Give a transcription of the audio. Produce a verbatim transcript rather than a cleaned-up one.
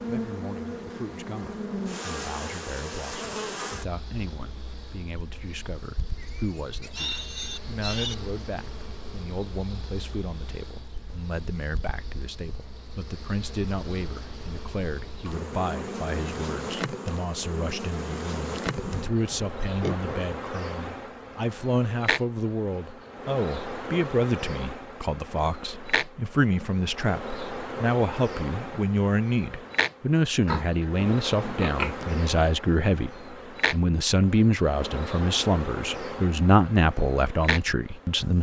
Every morning, the fruit was gone, and the boughs were bare of blossom, without anyone being able to discover who was the thief. He mounted and rode back, and the old woman placed food on the table, and led the mare back to the stable. But the prince did not waver, and declared he would abide by his words. The monster rushed into the room, and threw itself panting on the bed, crying, "I've flown half over the world. Oh, be a brother to me," called the fox, "and free me from this trap, and I will help you when you are in need." But no sooner had he lain himself down than his eyes grew heavy, and when the sunbeams roused him from his slumbers, there was not an apple left on the tree.